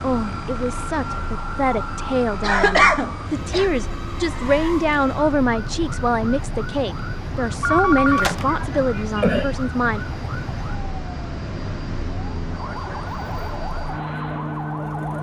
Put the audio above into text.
Oh, it was such a pathetic tale, Diana. The tears just rained down over my cheeks while I mixed the cake. There are so many responsibilities on a person's mind.